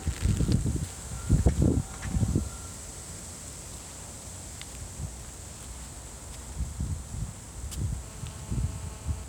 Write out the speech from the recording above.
(no speech)